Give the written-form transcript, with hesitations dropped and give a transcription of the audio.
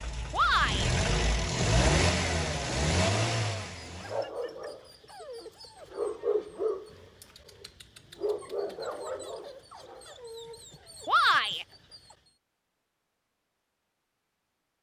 Why? Why?